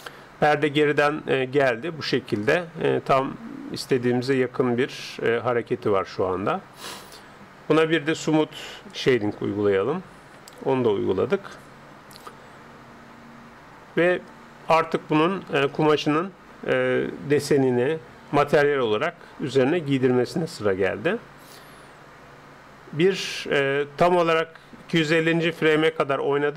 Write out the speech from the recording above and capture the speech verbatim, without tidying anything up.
Perde geriden e, geldi. Bu şekilde e, tam istediğimize yakın bir e, hareketi var şu anda. Buna bir de smooth shading uygulayalım. Onu da uyguladık. Ve artık bunun e, kumaşının e, desenini materyal olarak üzerine giydirmesine sıra geldi. Bir e, tam olarak iki yüz ellinci frame'e kadar oynadık.